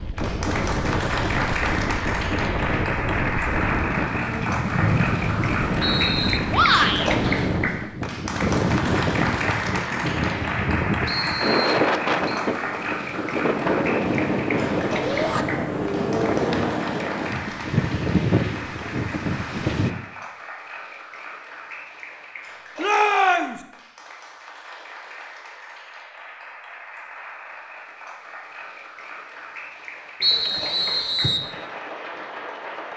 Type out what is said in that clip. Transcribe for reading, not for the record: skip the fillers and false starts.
(no speech)